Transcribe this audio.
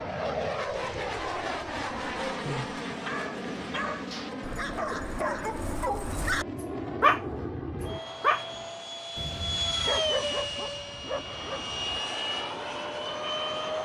(no speech)